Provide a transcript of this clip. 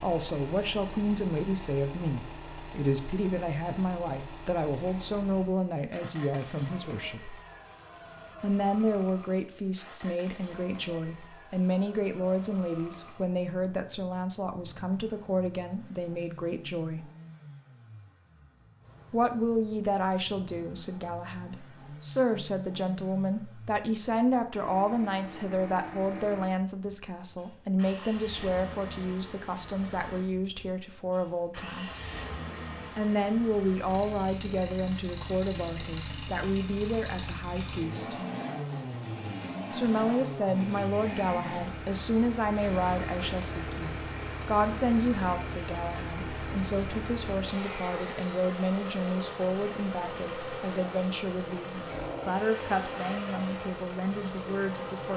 Also, what shall queens and ladies say of me? It is pity that I have my life, that I will hold so noble a knight as ye are from his worship. And then there were great feasts made and great joy, and many great lords and ladies, when they heard that Sir Launcelot was come to the court again, they made great joy. What will ye that I shall do? said Galahad. Sir, said the gentlewoman, that ye send after all the knights hither that hold their lands of this castle, and make them to swear for to use the customs that were used heretofore of old time. And then will we all ride together unto the court of Arthur, that we be there at the high feast. Sir Melias said, My lord Galahad, as soon as I may ride, I shall seek you. God send you health, said Galahad, and so took his horse and departed, and rode many journeys forward and backward, as adventure would lead him. Clatter of cups banging on the table rendered the words of the court